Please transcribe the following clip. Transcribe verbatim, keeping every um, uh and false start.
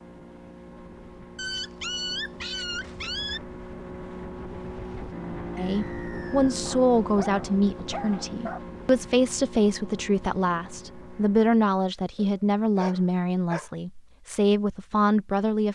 One's soul goes out to meet eternity. He was face to face with the truth at last, the bitter knowledge that he had never loved Marion Leslie, save with a fond brotherly affection.